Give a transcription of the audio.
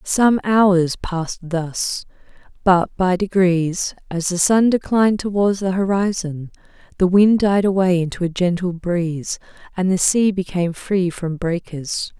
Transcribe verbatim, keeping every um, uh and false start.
Some hours passed thus, but by degrees, as the sun declined towards the horizon, the wind died away into a gentle breeze, and the sea became free from breakers.